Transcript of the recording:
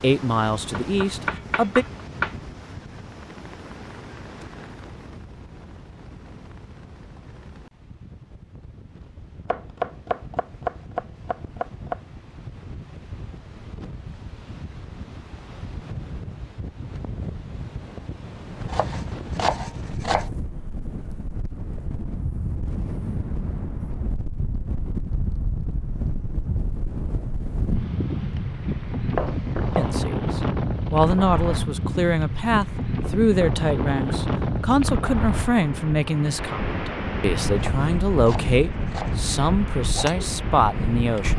8 miles to the east, a big While the Nautilus was clearing a path through their tight ranks, Conseil couldn't refrain from making this comment. Obviously trying to locate some precise spot in the ocean.